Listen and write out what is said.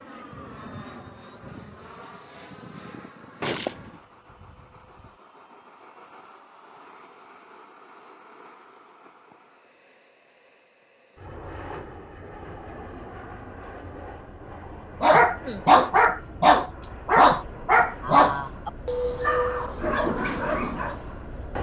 Hmm. Ah,